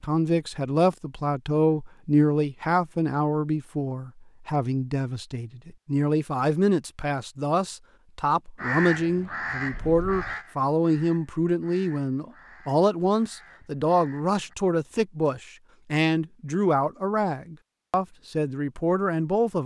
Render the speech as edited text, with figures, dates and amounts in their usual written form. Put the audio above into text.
Convicts had left the plateau nearly half an hour before, having devastated it. Nearly 5 minutes passed thus, Top rummaging, the reporter following him prudently, when all at once the dog rushed toward a thick bush and drew out a rag. "Said the reporter, and both of